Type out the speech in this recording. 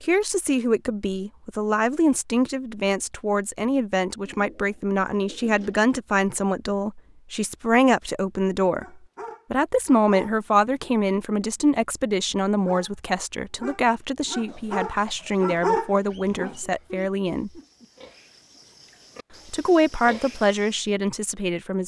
Curious to see who it could be, with a lively instinctive advance towards any event which might break the monotony she had begun to find somewhat dull, she sprang up to open the door. But at this moment her father came in from a distant expedition on the moors with Kester to look after the sheep he had pasturing there before the winter set fairly in. Took away part of the pleasure she had anticipated from his